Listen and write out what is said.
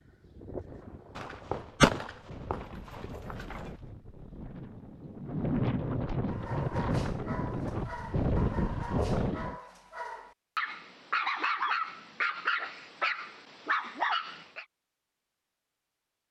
(no speech)